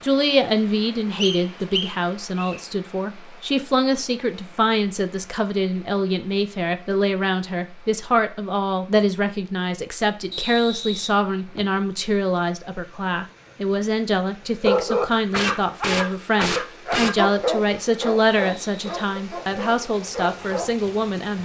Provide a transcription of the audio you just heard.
Julia envied and hated the big house and all it stood for. She flung a secret defiance at this coveted and elegant Mayfair that lay around her, this heart of all that is recognized, accepted, carelessly sovereign in our materialized upper class. It was angelic to think so kindly and thoughtfully of a friend, angelic to write such a letter at such a time. I have household stuff for a single woman and